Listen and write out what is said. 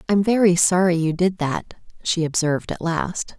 "I'm very sorry you did that," she observed at last.